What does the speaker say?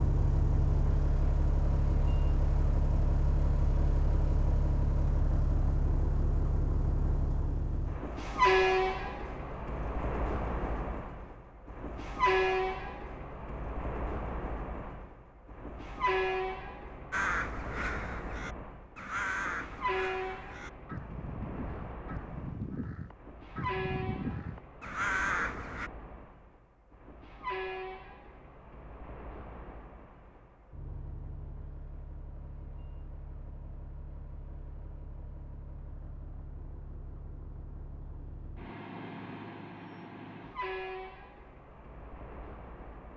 (no speech)